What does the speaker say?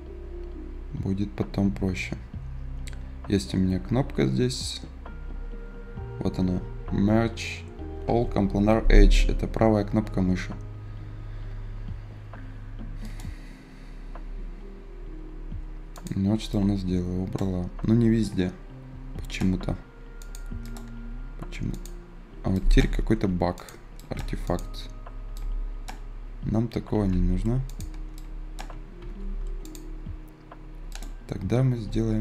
Будет потом проще. Есть у меня кнопка здесь. Вот она. Merge All Complanar Edge. Это правая кнопка мыши. Ну вот что она сделала. Убрала. Ну не везде. Почему-то. Почему? А вот теперь какой-то баг. Артефакт. Нам такого не нужно. Тогда мы сделаем